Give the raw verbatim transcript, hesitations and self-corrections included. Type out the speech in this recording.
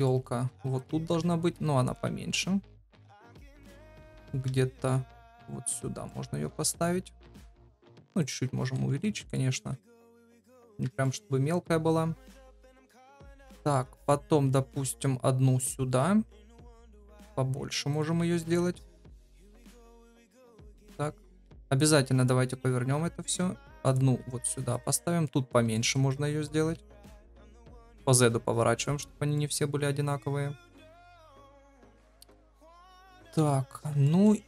елка вот тут должна быть, но она поменьше. Где-то вот сюда можно ее поставить. Ну, чуть-чуть можем увеличить, конечно. Не прям, чтобы мелкая была. Так, потом, допустим, одну сюда. Побольше можем ее сделать. Так, обязательно давайте повернем это все. Одну вот сюда поставим. Тут поменьше можно ее сделать. По Z поворачиваем, чтобы они не все были одинаковые. Так, ну